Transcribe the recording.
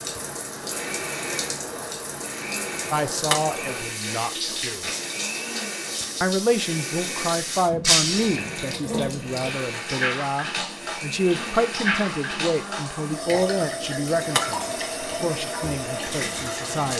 I saw and will not do. My relations won't cry fie upon me, Jessie said with rather a bitter laugh, and she was quite contented to wait until the old aunt should be reconciled before she claimed her place in society.